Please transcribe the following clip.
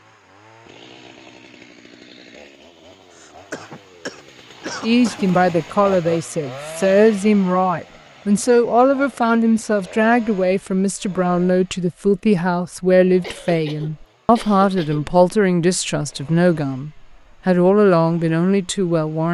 Seized him by the collar, they said, "Serves him right." And so Oliver found himself dragged away from Mr. Brownlow to the filthy house where lived Fagin. Half-hearted and paltering distrust of No Gum had all along been only too well warranted.